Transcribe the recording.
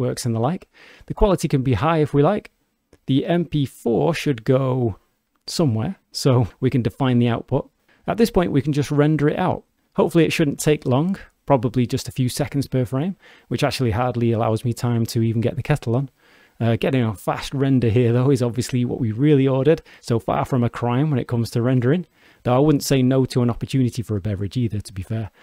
works and the like. The quality can be high if we like. The MP4 should go somewhere, so we can define the output. At this point, we can just render it out. Hopefully it shouldn't take long, probably just a few seconds per frame, which actually hardly allows me time to even get the kettle on. Getting a fast render here, though, is obviously what we really ordered, so far from a crime when it comes to rendering. Though I wouldn't say no to an opportunity for a beverage either, to be fair.